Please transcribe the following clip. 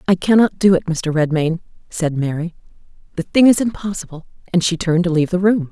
"I cannot do it, Mr. Redmain," said Mary. "The thing is impossible," and she turned to leave the room.